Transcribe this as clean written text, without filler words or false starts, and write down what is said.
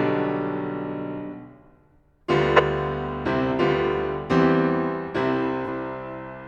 (no speech)